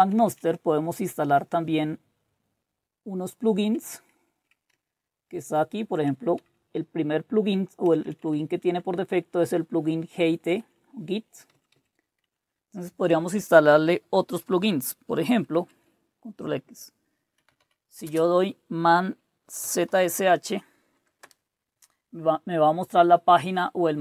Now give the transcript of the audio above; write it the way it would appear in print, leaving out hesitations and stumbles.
Agnoster podemos instalar también unos plugins que está aquí. Por ejemplo, el primer plugin o el plugin que tiene por defecto es el plugin Git. Entonces podríamos instalarle otros plugins. Por ejemplo, control X. Si yo doy man ZSH, me va a mostrar la página o el